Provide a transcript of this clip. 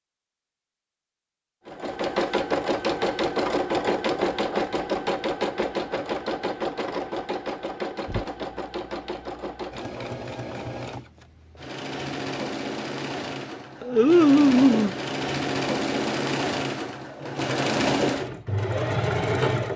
Ooh.